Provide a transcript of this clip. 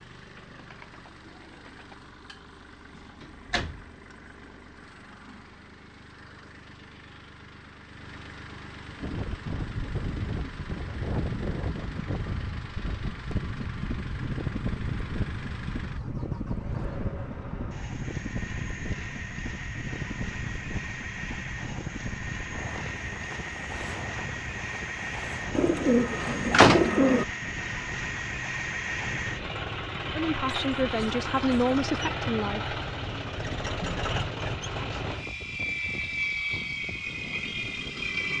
Unimpassioned revengers have an enormous effect on life.